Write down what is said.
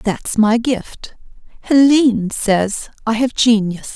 That's my gift. Helene says I have genius.